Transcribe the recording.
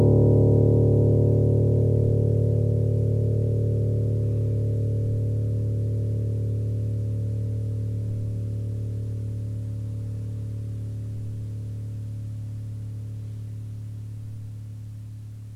(no speech)